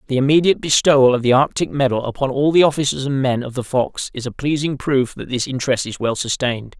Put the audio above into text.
The immediate bestowal of the Arctic Medal upon all the officers and men of the Fox is a pleasing proof that this interest is well sustained.